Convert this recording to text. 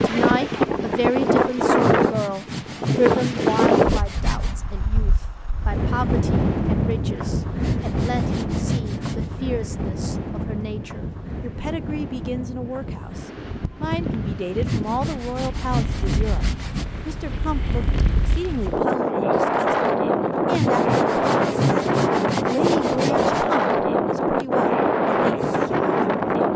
Tonight, a very different sort of girl, driven wild by doubts and youth, by poverty and riches, and let him see the fierceness of her nature. Your pedigree begins in a workhouse. Mine can be dated from all the royal palaces of Europe. Mr. Crump looked exceedingly puzzled and disgusted, and after a Lady Blanche Crump was pretty well, at least.